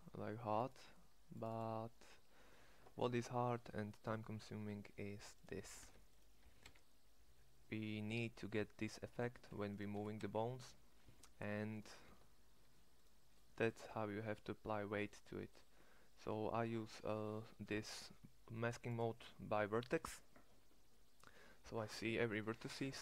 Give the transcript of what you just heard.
like hard, but what is hard and time consuming is this. We need to get this effect when we're moving the bones, and that's how you have to apply weight to it. So I use this masking mode by vertex. So I see every vertices